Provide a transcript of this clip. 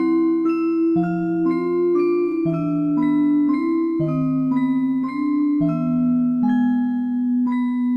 (no speech)